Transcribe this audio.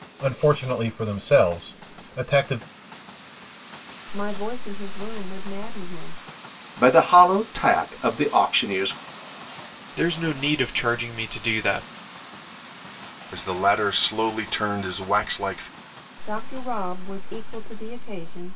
unfortunately for themselves, attacked the... My voice in his room would madden him. By the hollow tap of the auctioneer's... There's no need of charging me to do that. As the latter slowly turned his wax-like... Dr. Robb was equal to the occasion.